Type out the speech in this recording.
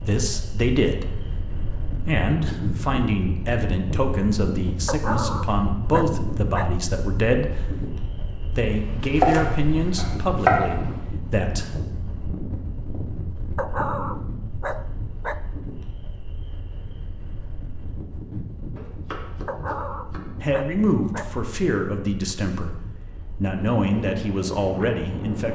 This they did, and finding evident tokens of the sickness upon both the bodies that were dead, they gave their opinions publicly that had removed for fear of the distemper, not knowing that he was already infected.